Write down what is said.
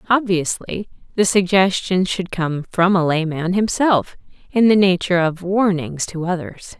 Obviously, the suggestion should come from a layman himself, in the nature of warnings to others.